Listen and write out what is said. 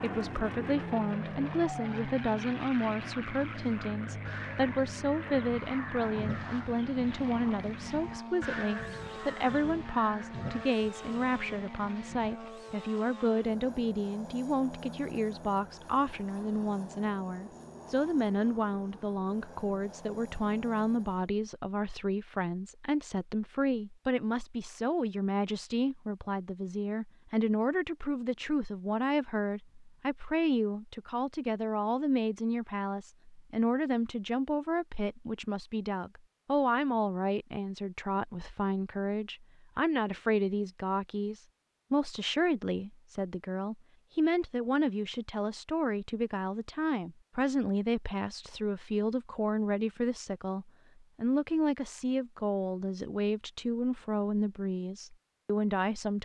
It was perfectly formed and glistened with a dozen or more superb tintings that were so vivid and brilliant and blended into one another so exquisitely that everyone paused to gaze enraptured upon the sight. If you are good and obedient, you won't get your ears boxed oftener than once an hour. So the men unwound the long cords that were twined around the bodies of our 3 friends and set them free. "But it must be so, your majesty," replied the vizier, "and in order to prove the truth of what I have heard, I pray you to call together all the maids in your palace and order them to jump over a pit which must be dug." "Oh, I'm all right," answered Trot with fine courage. "I'm not afraid of these gawkies." "Most assuredly," said the girl. "He meant that one of you should tell a story to beguile the time." Presently they passed through a field of corn ready for the sickle, and looking like a sea of gold as it waved to and fro in the breeze. "You and I sometimes